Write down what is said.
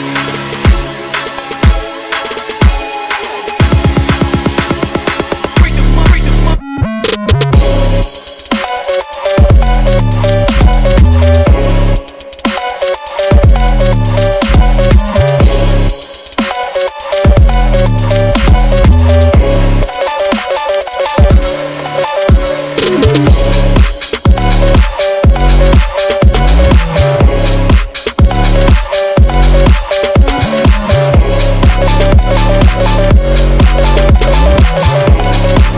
(no speech)